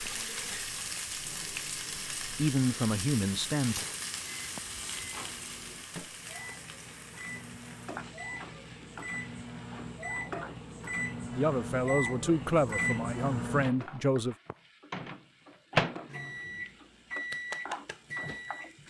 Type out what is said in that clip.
even from a human standpoint. The other fellows were too clever for my young friend, Joseph.